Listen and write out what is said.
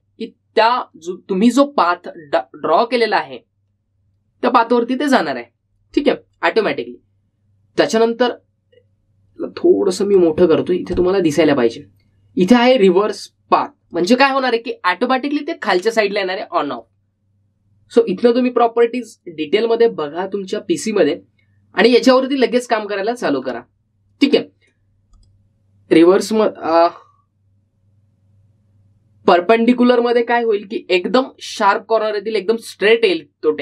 की तुम्ही जो पाथ ड्रॉ केलेला आहे त्या पाथवरती ते जाणार आहे. ठीक आहे, ऑटोमॅटिकली. त्याच्यानंतर थोडंसं मी मोठं करतो, इथे तुम्हाला दिसायला पाहिजे. इथे आहे रिव्हर्स पाथ. म्हणजे काय होणार आहे की ऑटोमॅटिकली ते खालच्या साईडला येणार आहे ऑन ऑफ. सो इथनं तुम्ही प्रॉपर्टीज डिटेलमध्ये बघा तुमच्या पीसी मध्ये आणि याच्यावरती लगेच काम करायला चालू करा. ठीक आहे. रिव्हर्स परपेंडिक्युलर मध्ये काय होईल की एकदम शार्प कॉर्नर येतील, एकदम स्ट्रेट येईल तो